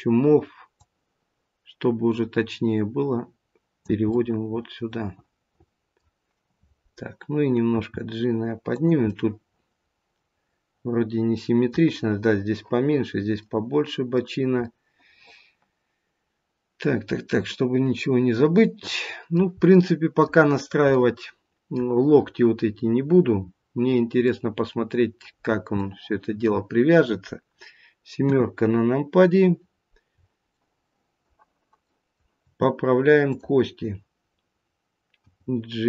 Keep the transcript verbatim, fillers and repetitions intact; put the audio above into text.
Мов, чтобы уже точнее было, переводим вот сюда. Так, ну и немножко джина поднимем. Тут вроде не симметрично, да, здесь поменьше, здесь побольше бочина. Так, так, так, чтобы ничего не забыть. Ну, в принципе, пока настраивать локти вот эти не буду. Мне интересно посмотреть, как он все это дело привяжется. Семерка на нампаде. Поправляем кости.